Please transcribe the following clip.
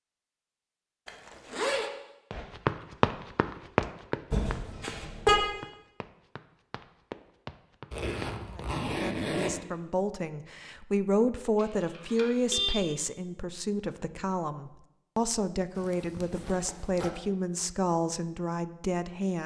From bolting, we rode forth at a furious pace in pursuit of the column, also decorated with a breastplate of human skulls and dried dead hands.